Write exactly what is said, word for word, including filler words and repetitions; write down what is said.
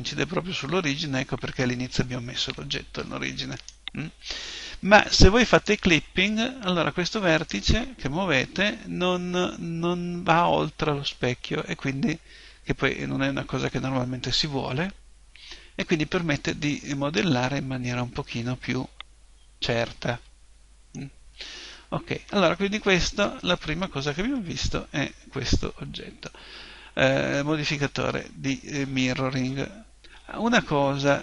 incide proprio sull'origine, ecco perché all'inizio abbiamo messo l'oggetto all'origine. Mm? Ma se voi fate clipping, allora questo vertice che muovete non, non va oltre lo specchio, e quindi, che poi non è una cosa che normalmente si vuole, e quindi permette di modellare in maniera un pochino più certa. Mm? Ok, allora quindi questo, la prima cosa che abbiamo visto è questo oggetto, eh, modificatore di eh, mirroring. Una cosa